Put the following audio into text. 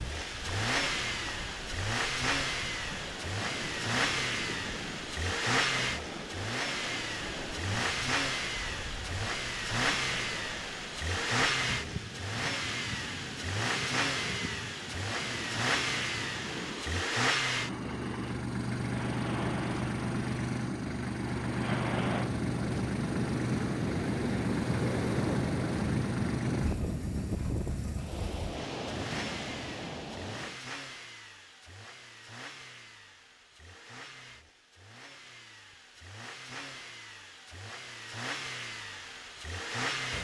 (no speech)